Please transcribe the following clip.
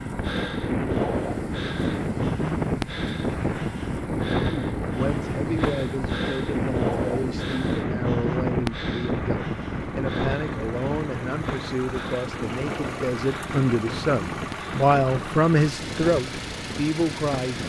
Went heavy wagons floated down a very steep and narrow lane to the Yukon, in a panic, alone and unpursued across the naked desert under the sun, while from his throat feeble cries